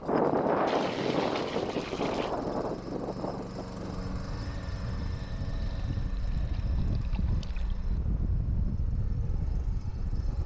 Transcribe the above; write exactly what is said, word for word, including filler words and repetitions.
(no speech)